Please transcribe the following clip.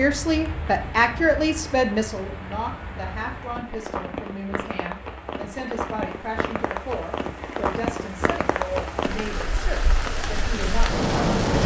fiercely but accurately sped missile knocked the half-drawn pistol from Newman's hand and sent his body crashing to the floor, where Destin's sitting bull made certain that he would not recover.